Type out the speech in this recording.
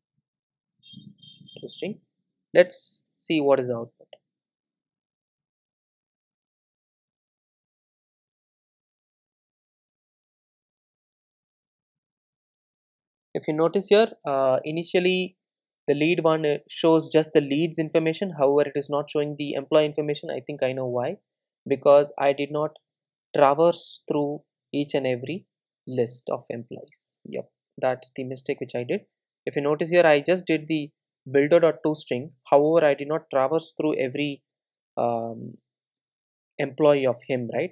Interesting. Let's see what is the output. If you notice here, initially the lead one shows just the leads information, however it is not showing the employee information. I think I know why, because I did not traverse through each and every list of employees. Yep, that's the mistake which I did. If you notice here, I just did the builder.toString, however I did not traverse through every employee of him, right?